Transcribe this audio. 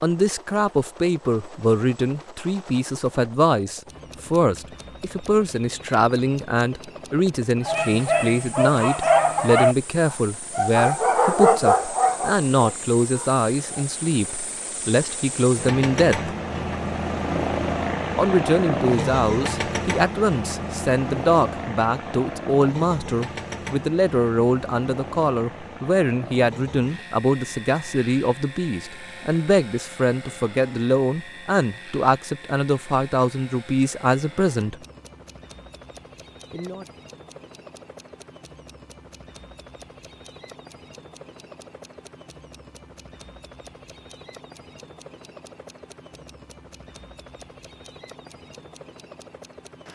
On this scrap of paper were written 3 pieces of advice. First, if a person is traveling and reaches any strange place at night, let him be careful where he puts up and not close his eyes in sleep, lest he close them in death. On returning to his house, he at once sent the dog back to its old master with the letter rolled under the collar wherein he had written about the sagacity of the beast, and begged his friend to forget the loan and to accept another 5,000 rupees as a present.